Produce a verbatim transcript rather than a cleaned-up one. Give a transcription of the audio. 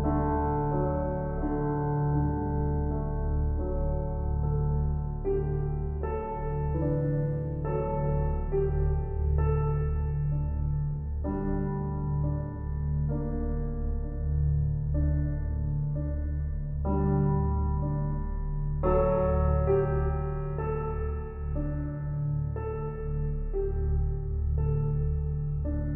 (no speech)